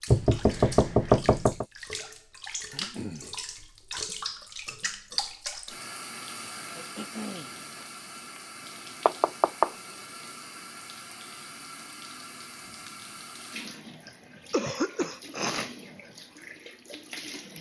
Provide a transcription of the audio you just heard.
(no speech)